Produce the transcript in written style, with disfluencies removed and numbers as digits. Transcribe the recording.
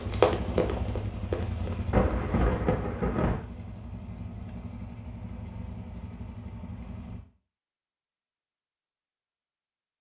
(no speech)